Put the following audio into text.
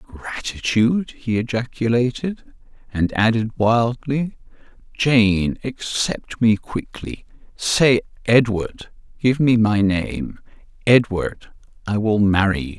"Gratitude!" he ejaculated, and added wildly, "Jane, accept me quickly. Say Edward. Give me my name. Edward, I will marry you."